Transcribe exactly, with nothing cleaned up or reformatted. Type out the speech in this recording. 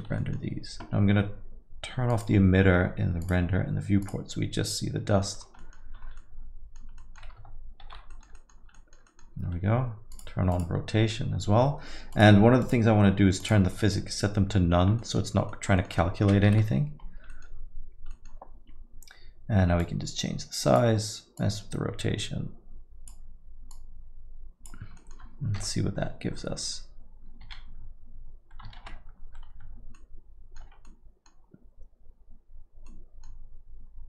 render these. I'm going to turn off the emitter in the render and the viewport so we just see the dust. There we go. Turn on rotation as well. And one of the things I want to do is turn the physics, set them to none, so it's not trying to calculate anything. And now we can just change the size, mess with the rotation. Let's see what that gives us.